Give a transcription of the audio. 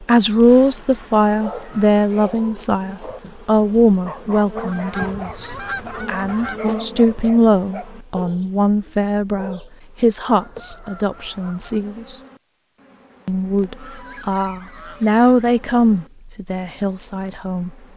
As roars the fire, their loving sire A warmer welcome deals, And, stooping low, on one fair brow His heart's adoption seals. Wood, ah, now they come To their hillside home.